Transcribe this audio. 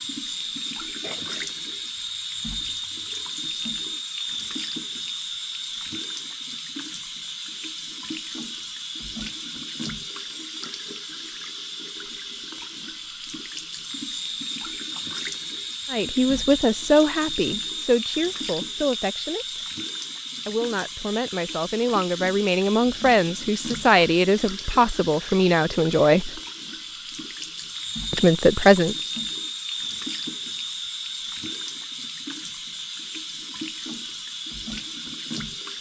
He was with us so happy, so cheerful, so affectionate. I will not torment myself any longer by remaining among friends whose society it is impossible for me now to enjoy. At present.